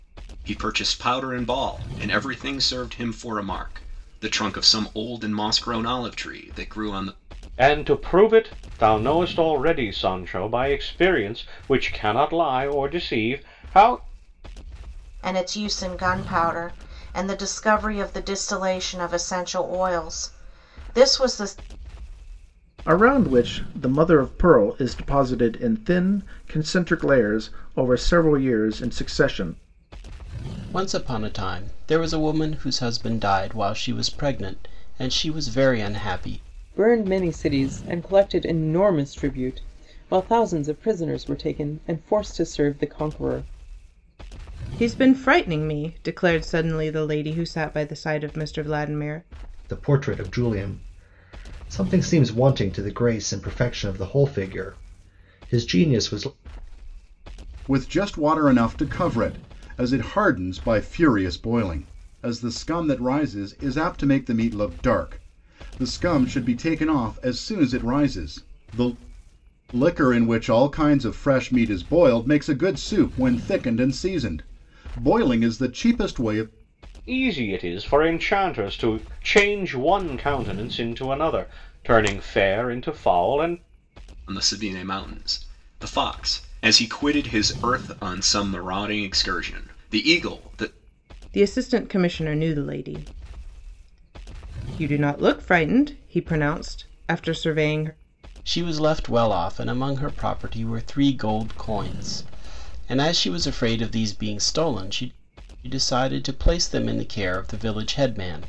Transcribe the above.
He purchased powder and ball, and everything served him for a mark, the trunk of some old and moss-grown olive tree that grew on the... And to prove it, thou knowest already, Sancho, by experience, which cannot lie or deceive, how... And its use in gunpowder, and the discovery of the distillation of essential oils. This was the... around which the mother of pearl is deposited in thin, concentric layers over several years in succession. Once upon a time, there was a woman whose husband died while she was pregnant, and she was very unhappy. Burned many cities and collected enormous tribute, while thousands of prisoners were taken and forced to serve the conqueror. "He's been frightening me," declared suddenly the lady who sat by the side of Mr. Vladimir. The portrait of Julian. Something seems wanting to the grace and perfection of the whole figure. His genius was... with just water enough to cover it, as it hardens by furious boiling, as the scum that rises is apt to make the meat look dark. The scum should be taken off as soon as it rises. The liquor in which all kinds of fresh meat is boiled makes a good soup when thickened and seasoned. Boiling is the cheapest way of... Easy it is for enchanters to change one countenance into another, turning fair into foul, and... On the Sabine Mountains, the fox, as he quitted his earth on some marauding excursion, the eagle, The assistant commissioner knew the lady. "You do not look frightened," he pronounced, after surveying her. She was left well off, and among her property were 3 gold coins. And as she was afraid of these being stolen, she decided to place them in the care of the village headman.